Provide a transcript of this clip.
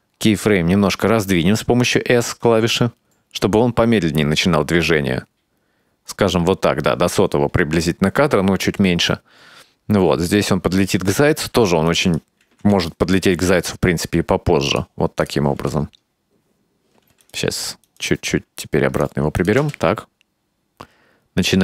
Keyframe немножко раздвинем с помощью S клавиши, чтобы он помедленнее начинал движение. Скажем, вот так, да, до 100 приблизительно кадра, но чуть меньше. Вот, здесь он подлетит к зайцу, тоже он очень может подлететь к зайцу, в принципе, и попозже. Вот таким образом. Сейчас чуть-чуть теперь обратно его приберем. Так. Начинаем.